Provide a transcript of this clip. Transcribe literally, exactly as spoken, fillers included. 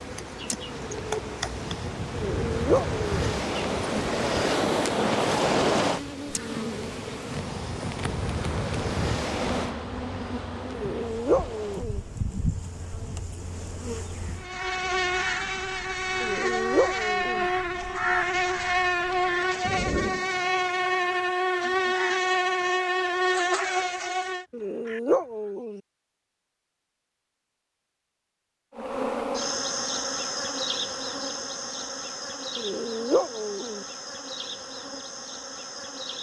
(no speech)